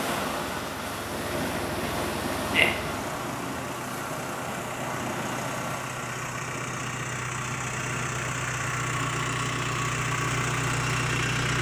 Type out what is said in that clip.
(no speech)